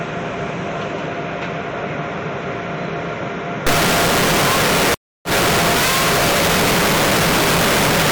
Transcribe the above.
(no speech)